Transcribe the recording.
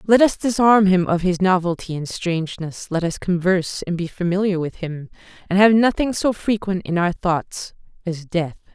Let us disarm him of his novelty and strangeness. Let us converse and be familiar with him, and have nothing so frequent in our thoughts as death.